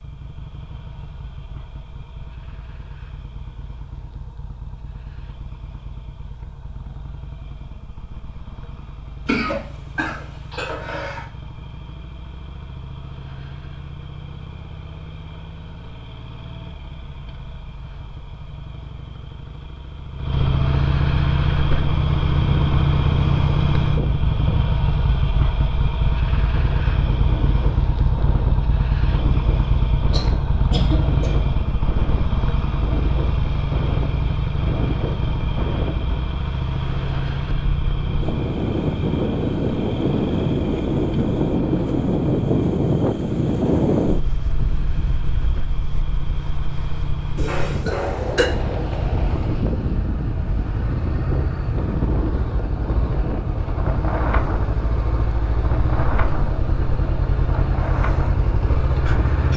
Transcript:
(no speech)